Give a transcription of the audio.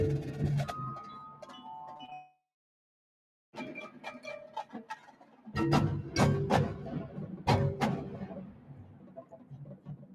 (no speech)